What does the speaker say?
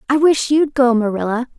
I wish you'd go, Marilla.